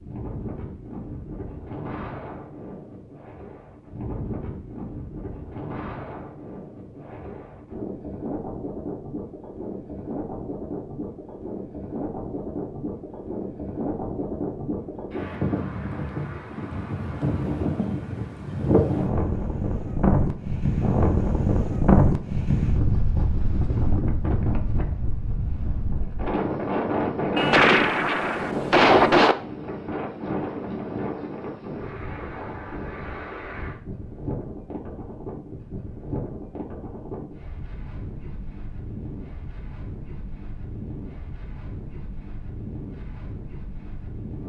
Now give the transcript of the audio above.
(no speech)